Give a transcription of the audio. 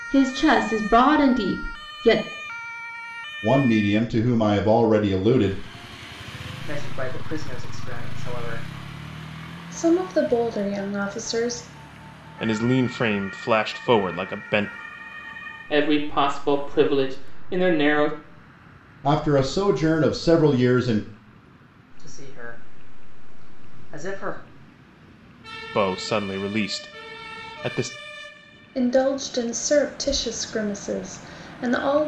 His chest is broad and deep, yet... One medium, to whom I have already alluded, measured by the prisoner's experience, however. Some of the bolder young officers... And his lean frame flashed forward like a bent... Every possible privilege in their narrow... After a sojourn of several years in... To see her. As if her... Bow suddenly released. At this... Indulged in surreptitious grimaces, and all